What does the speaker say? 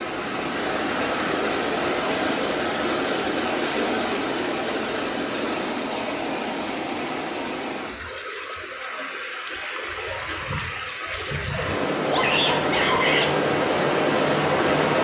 (no speech)